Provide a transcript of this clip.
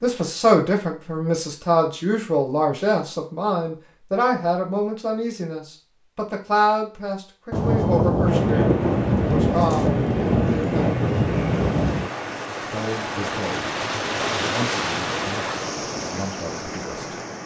This was so different from Mrs. Todd's usual largesse of mind that I had a moment's uneasiness, but the cloud passed quickly over her spirit and was gone in the impenetrable. The cold was cold. Once again the night, and the uncharted forest.